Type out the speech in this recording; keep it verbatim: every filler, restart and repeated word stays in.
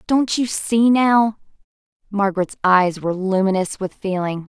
Don't you see now?" Margaret's eyes were luminous with feeling.